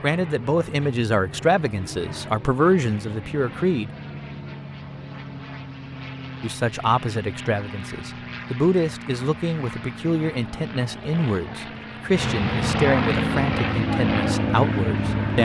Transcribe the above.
Granted that both images are extravagances, are perversions of the pure creed, to such opposite extravagances. The Buddhist is looking with a peculiar intentness inwards. Christian is staring with a frantic intentness outwards.